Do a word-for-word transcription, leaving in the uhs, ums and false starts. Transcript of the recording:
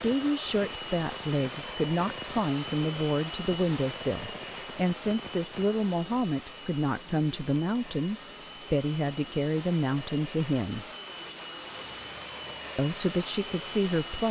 Baby's short, fat legs could not climb from the board to the windowsill, and since this little Mohammed could not come to the mountain, Betty had to carry the mountain to him. Oh, so that she could see her play